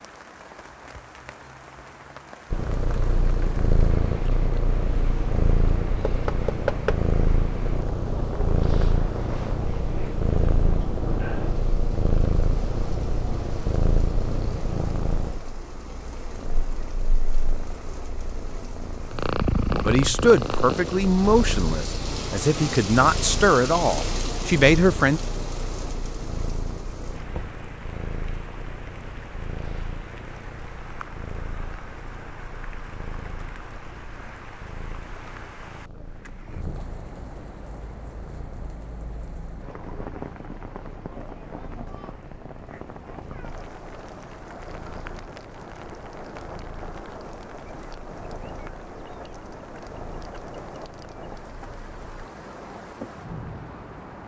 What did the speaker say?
But he stood perfectly motionless, as if he could not stir at all. She bade her friend